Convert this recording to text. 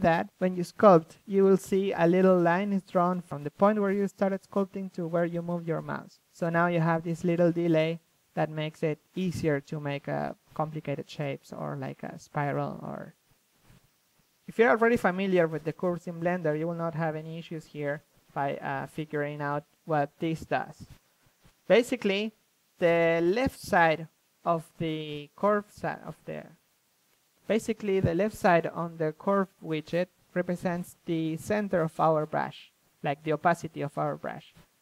that when you sculpt, you will see a little line is drawn from the point where you started sculpting to where you move your mouse. So now you have this little delay that makes it easier to make complicated shapes or like a spiral. Or if you're already familiar with the curves in Blender, you will not have any issues here by figuring out what this does. Basically, the left side of the curve side of the left side on the curve widget represents the center of our brush, like the opacity of our brush.